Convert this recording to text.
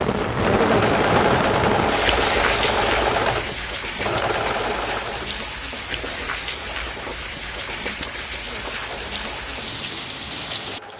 (no speech)